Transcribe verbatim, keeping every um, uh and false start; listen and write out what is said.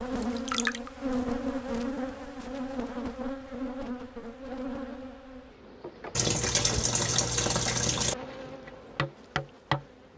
(no speech)